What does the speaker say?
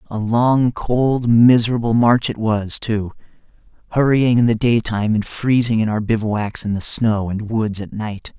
A long, cold, miserable march it was, too, hurrying in the daytime and freezing in our bivouacs in the snow and woods at night.